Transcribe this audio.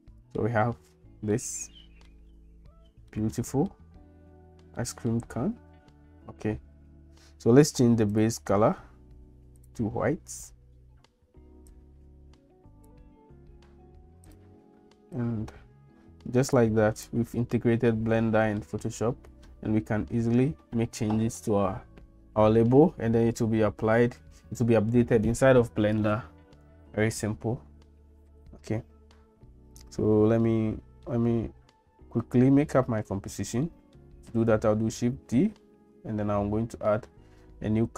So we have this beautiful ice cream cone. Okay, so let's change the base color to white, and just like that, we've integrated Blender and Photoshop, and we can easily make changes to our label, and then it will be applied, it will be updated inside of Blender. Very simple. Okay, so let me quickly make up my composition. To do that, I'll do Shift D, and then I'm going to add a new